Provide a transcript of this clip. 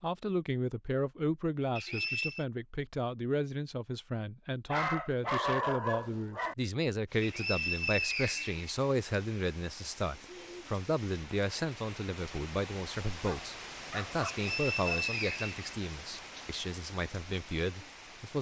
After looking with a pair of opera glasses, Mr. Fenwick picked out the residence of his friend, and Tom prepared to circle about the roof. These mails are carried to Dublin by express trains always held in readiness to start. From Dublin, they are sent on to Liverpool by the most rapid boats, and thus gain 12 hours on the Atlantic steamers. As might have been feared,